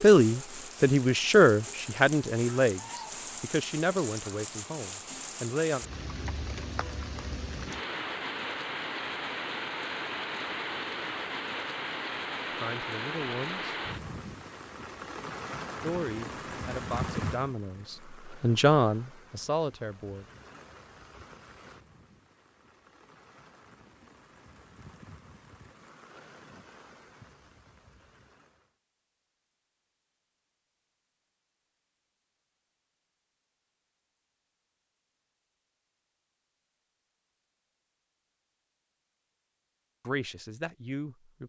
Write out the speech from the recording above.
Philly said he was sure she hadn't any legs, because she never went away from home, and lay on... Time for the little ones. Dory had a box of dominoes, and John a solitaire board. Gracious, is that you?